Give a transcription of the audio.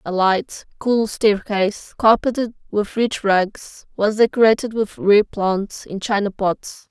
A light, cool staircase, carpeted with rich rugs, was decorated with rare plants in china pots.